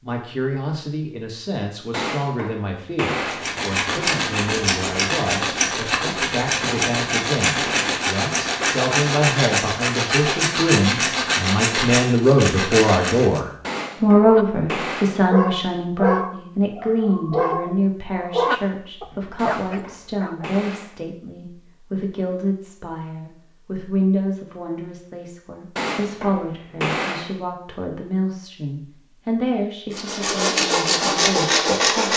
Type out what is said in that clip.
My curiosity, in a sense, was stronger than my fear, for I couldn't remain where I was, but crept back to the bank again. Thus, sheltering my head behind a bush of broom, I might command the road before our door. Moreover, the sun was shining brightly, and it gleamed over a new parish church of cut-white stone, very stately, with a gilded spire, with windows of wondrous lacework. This followed her as she walked toward the mill stream, and there she saw a great that